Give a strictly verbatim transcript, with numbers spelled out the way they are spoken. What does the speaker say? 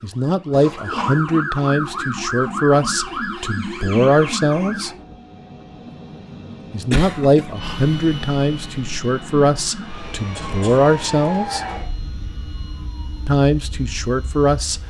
Is not life a hundred times too short for us to bore ourselves? Is not life a hundred times too short for us to bore ourselves? Times too short for us